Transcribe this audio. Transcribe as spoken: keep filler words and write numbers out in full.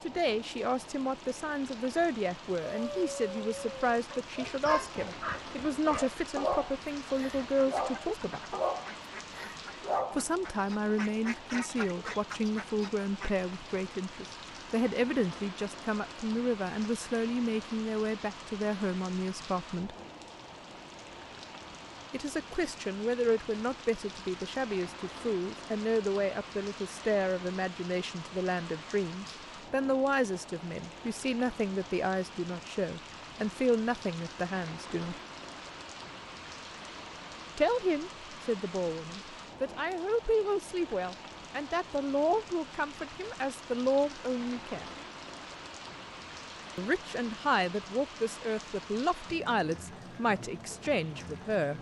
Today she asked him what the signs of the zodiac were, and he said he was surprised that she should ask him. It was not a fit and proper thing for little girls to talk about. For some time I remained concealed, watching the full-grown pair with great interest. They had evidently just come up from the river and were slowly making their way back to their home on the escarpment. It is a question whether it were not better to be the shabbiest of fools and know the way up the little stair of imagination to the land of dreams, than the wisest of men, who see nothing that the eyes do not show, and feel nothing that the hands do not. "Tell him," said the bore-woman, "that I hope he will sleep well, and that the Lord will comfort him as the Lord only can. The rich and high that walk this earth with lofty eyelids might exchange with her."